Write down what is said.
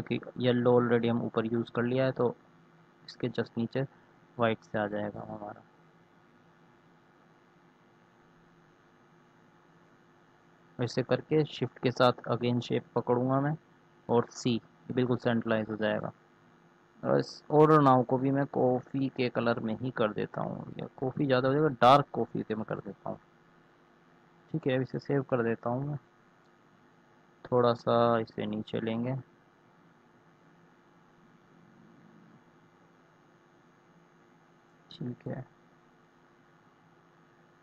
कि yellow already हम ऊपर यूज़ कर लिया है, तो इसके जस्ट नीचे वाइट से आ जाएगा हमारा। ऐसे करके शिफ्ट के साथ अगेन शेप पकड़ूंगा मैं और सी बिल्कुल सेंट्रलाइज हो जाएगा। बस ऑर्डर नाउ को भी मैं कॉफ़ी के कलर में ही कर देता हूँ, या कॉफ़ी ज़्यादा हो जाएगा, डार्क कॉफ़ी के मैं कर देता हूँ। ठीक है, अब इसे सेव कर देता हूँ मैं। थोड़ा सा इसे नीचे लेंगे, ठीक है।